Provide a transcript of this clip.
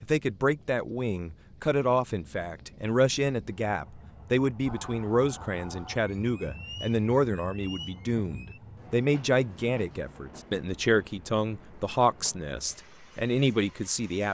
If they could break that wing, cut it off in fact, and rush in at the gap, they would be between Rosecrans and Chattanooga, and the Northern Army would be doomed. They made gigantic efforts. In the Cherokee tongue, the Hawk's Nest, and anybody could see the